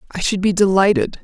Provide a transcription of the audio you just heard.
I should be delighted.